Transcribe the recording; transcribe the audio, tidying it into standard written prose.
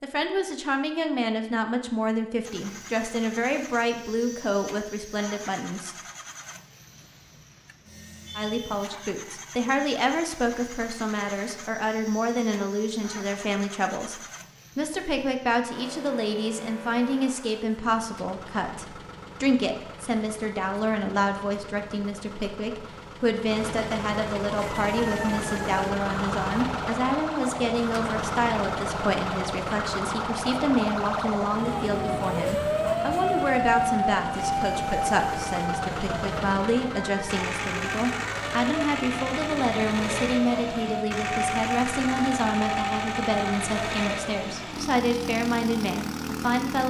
The friend was a charming young man of not much more than 50, dressed in a very bright blue coat with resplendent buttons, highly polished boots. They hardly ever spoke of personal matters or uttered more than an allusion to their family troubles. Mr. Pickwick bowed to each of the ladies and, finding escape impossible, cut. "Drink it," said Mr. Dowler in a loud voice, directing Mr. Pickwick, who advanced at the head of the little party with Mrs. Dowler on his arm. As Adam was getting over style at this point in his reflections, he perceived a man walking along the field before him. "I wonder whereabouts in Bath this coach puts up," said Mr. Pickwick mildly, addressing Mr. Winkle. Adam had refolded the letter and was sitting meditatively with his head resting on his arm at the head of the bed when Seth came upstairs. Decided, fair-minded man, a fine fellow